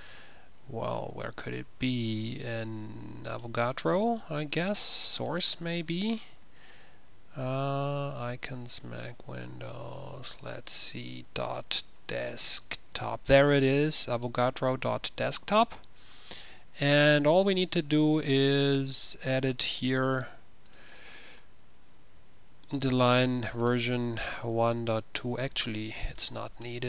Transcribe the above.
Well, where could it be? In Avogadro, I guess? Source, maybe? Icons, Mac, Windows, let's see, .desktop. There it is, Avogadro.desktop. And all we need to do is edit here the line version 1.2. Actually, it's not needed.